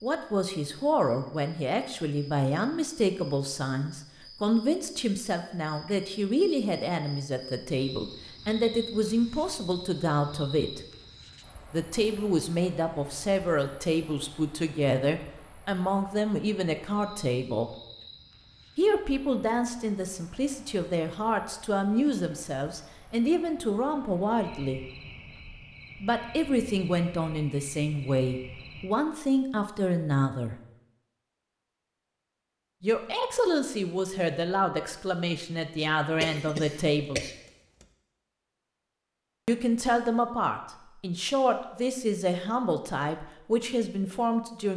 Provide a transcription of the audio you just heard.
What was his horror when he actually, by unmistakable signs, convinced himself now that he really had enemies at the table and that it was impossible to doubt of it. The table was made up of several tables put together, among them even a card table. Here people danced in the simplicity of their hearts to amuse themselves and even to romp wildly. But everything went on in the same way, one thing after another. "Your Excellency!" was heard a loud exclamation at the other end of the table. You can tell them apart. In short, this is a humble type which has been formed during